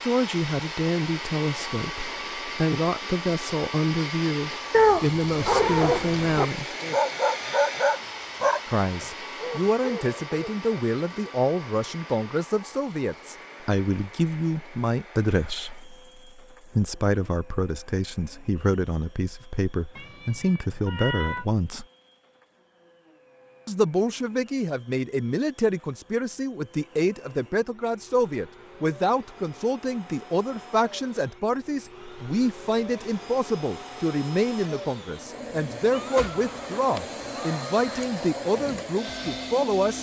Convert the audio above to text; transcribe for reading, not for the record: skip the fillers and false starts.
Georgie had a dandy telescope and got the vessel under view in the most skillful manner. Cries, "You are anticipating the will of the All-Russian Congress of Soviets." "I will give you my address." In spite of our protestations, he wrote it on a piece of paper and seemed to feel better at once. The Bolsheviki have made a military conspiracy with the aid of the Petrograd Soviet. Without consulting the other factions and parties, we find it impossible to remain in the Congress and therefore withdraw, inviting the other groups to follow us